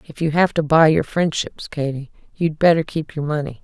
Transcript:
If you have to buy your friendships, Katie, you'd better keep your money.